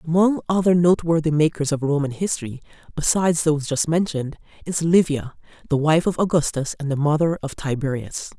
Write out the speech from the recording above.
Among other noteworthy makers of Roman history, besides those just mentioned, is Livia, the wife of Augustus and the mother of Tiberius.